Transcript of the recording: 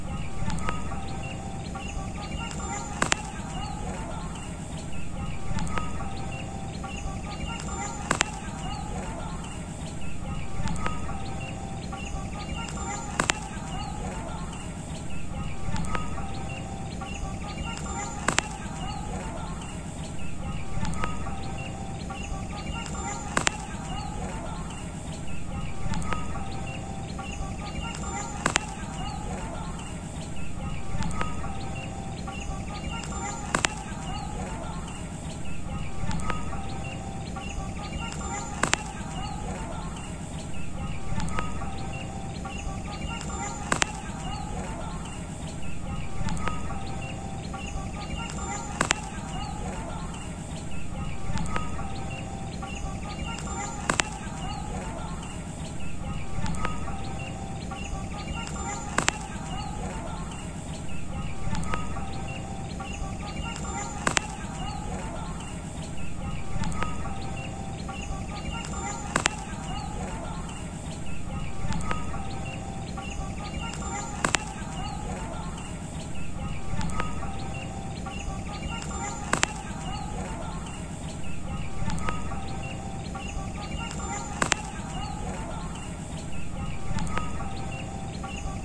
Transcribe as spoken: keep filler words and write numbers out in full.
(no speech)